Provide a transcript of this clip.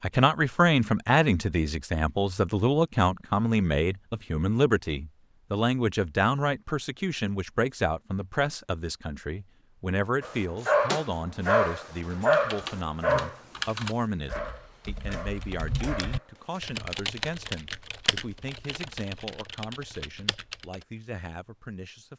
I cannot refrain from adding to these examples of the little account commonly made of human liberty, the language of downright persecution which breaks out from the press of this country whenever it feels called on to notice the remarkable phenomenon of Mormonism, and it may be our duty to caution others against him if we think his example or conversation likely to have a pernicious effect